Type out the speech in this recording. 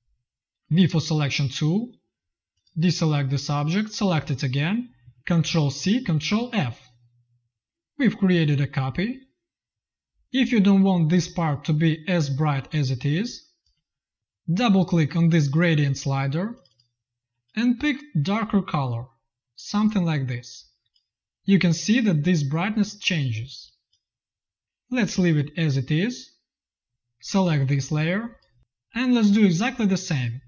V for selection tool, deselect this object, select it again, Ctrl-C, Ctrl-F. We've created a copy. If you don't want this part to be as bright as it is, double-click on this gradient slider and pick darker color, something like this. You can see that this brightness changes. Let's leave it as it is. Select this layer, and let's do exactly the same.